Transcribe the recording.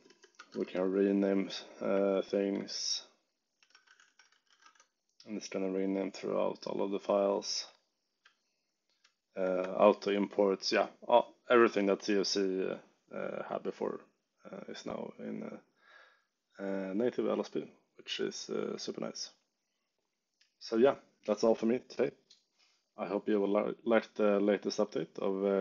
we can rename things, and it's going to rename throughout all of the files. Auto imports, yeah, everything that CFC had before is now in native LSP, which is super nice. So yeah, that's all for me today. I hope you will like the latest update of